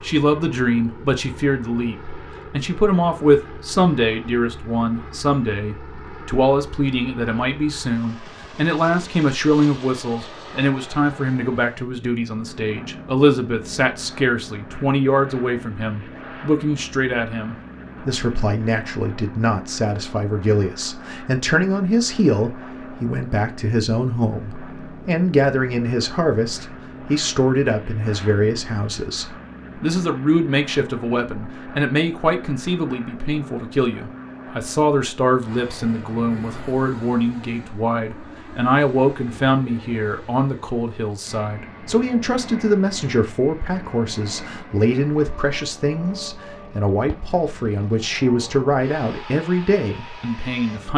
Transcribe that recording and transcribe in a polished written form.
She loved the dream, but she feared the leap, and she put him off with, "Someday, dearest one, someday," to all his pleading that it might be soon, and at last came a shrilling of whistles, and it was time for him to go back to his duties on the stage. Elizabeth sat scarcely 20 yards away from him, looking straight at him. This reply naturally did not satisfy Virgilius, and turning on his heel, he went back to his own home, and gathering in his harvest, he stored it up in his various houses. This is a rude makeshift of a weapon, and it may quite conceivably be painful to kill you. I saw their starved lips in the gloom with horrid warning gaped wide, and I awoke and found me here on the cold hill's side. So he entrusted to the messenger 4 pack horses laden with precious things, and a white palfrey on which she was to ride out every day. In pain,